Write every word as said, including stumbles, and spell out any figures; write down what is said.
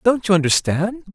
Don't you understand?